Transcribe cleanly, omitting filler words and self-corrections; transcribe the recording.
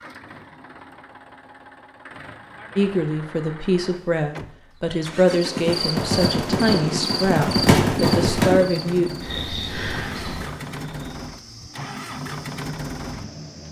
Eagerly for the piece of bread, but his brothers gave him such a tiny scrap that the starving youth